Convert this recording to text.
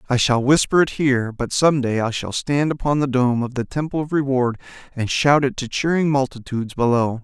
I shall whisper it here, but someday I shall stand upon the dome of the temple of reward and shout it to cheering multitudes below.